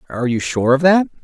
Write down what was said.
Are you sure of that?